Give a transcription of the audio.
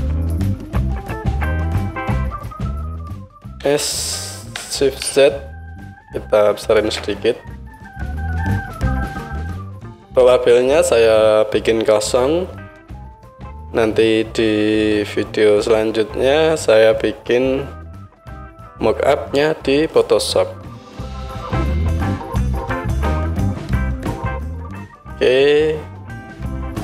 Shift Z kita besarin sedikit. Labelnya saya bikin kosong. Nanti di video selanjutnya saya bikin mockupnya di Photoshop. Oke,